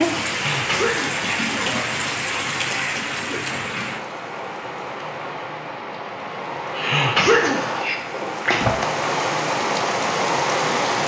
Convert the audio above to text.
(no speech)